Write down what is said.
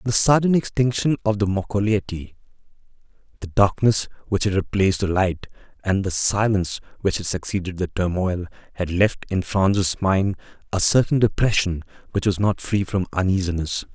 The sudden extinction of the Mokoleeti, the darkness which had replaced the light, and the silence which had succeeded the turmoil had left in Franz's mind a certain depression which was not free from uneasiness.